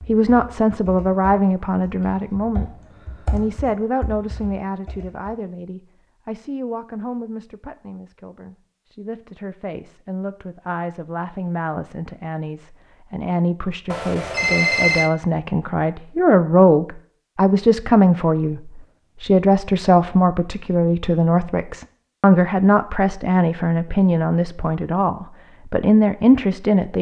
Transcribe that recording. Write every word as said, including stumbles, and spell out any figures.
He was not sensible of arriving upon a dramatic moment, and he said, without noticing the attitude of either lady, "I see you walking home with Mister Putney, Miss Kilburn." She lifted her face and looked with eyes of laughing malice into Annie's, and Annie pushed her face against Idella's neck and cried, "You're a rogue! I was just coming for you." She addressed herself more particularly to the Northwicks. Ongar had not pressed Annie for an opinion on this point at all, but in their interest in it they